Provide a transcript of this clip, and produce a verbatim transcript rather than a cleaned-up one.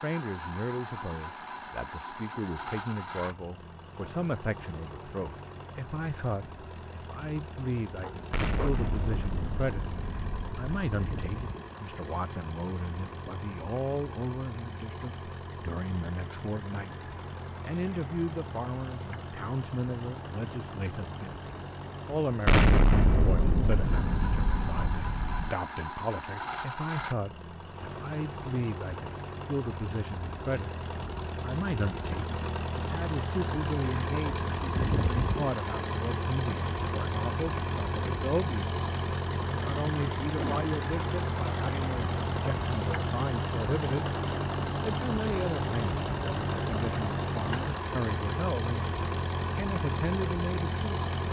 Strangers merely supposed that the speaker was taking the gargle for some affection of the throat. If I thought, if I believed I could fulfill the position with credit, I might undertake it. Mister Watson rode in his buggy all over the district during the next fortnight, and interviewed the farmers and townsmen of the legislative committee. All Americans were citizens by adopted politics. If I thought, if I believed I could fulfill the position with credit, I might undertake it. I was too busily engaged in thought about what duty for an office, something to go to. Not only either by your district, by having your objectionable signs prohibited, but do many other things that the condition of farmers currently held, and if attended and made a truth,